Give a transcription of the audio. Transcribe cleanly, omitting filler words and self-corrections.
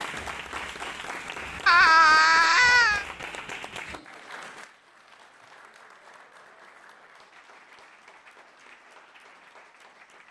(no speech)